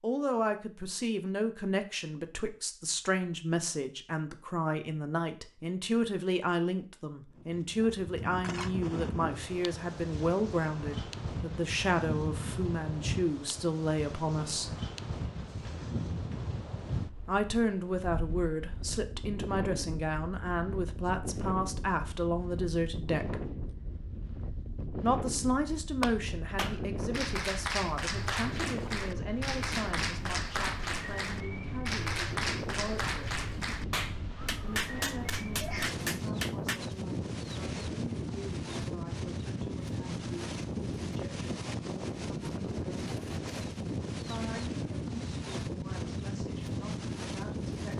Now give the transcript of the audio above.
Although I could perceive no connection betwixt the strange message and the cry in the night, intuitively I linked them. Intuitively I knew that my fears had been well grounded, that the shadow of Fu Manchu still lay upon us. I turned without a word, slipped into my dressing gown, and with Platts passed aft along the deserted deck. Not the slightest emotion had he exhibited thus far that had chatted with me as any other time as my chat was playing casually with the